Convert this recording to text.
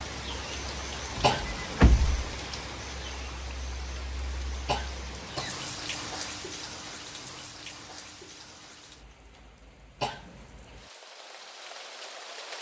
(no speech)